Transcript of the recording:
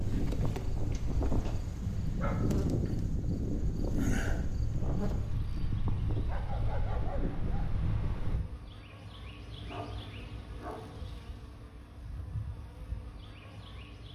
(no speech)